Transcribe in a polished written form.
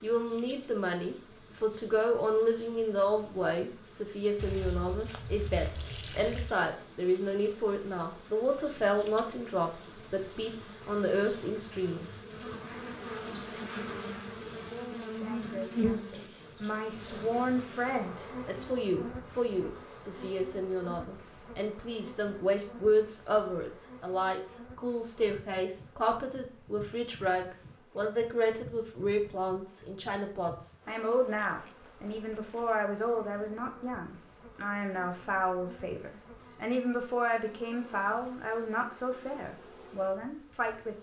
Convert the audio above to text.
You will need the money, for to go on living in the old way, Sofia Semyonovna, is bad. And besides, there is no need for it now. The water fell not in drops, but beat on the earth in streams. My sworn friend. It's for you, Sofia Semyonovna. And please don't waste words over it. A light, cool staircase, carpeted with rich rugs, was decorated with rare plants in china pots. I am old now, and even before I was old, I was not young. I am now foul of favor, and even before I became foul, I was not so fair. Well then, fight with